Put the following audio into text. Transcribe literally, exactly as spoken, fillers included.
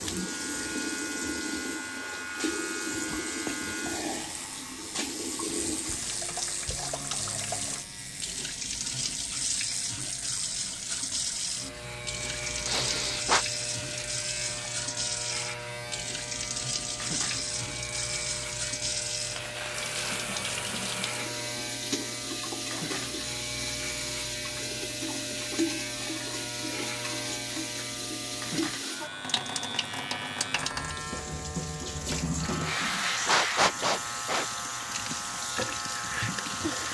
(no speech)